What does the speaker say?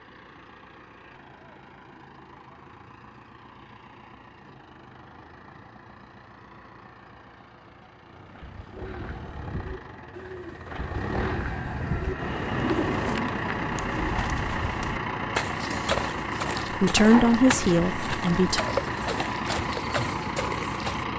He turned on his heel and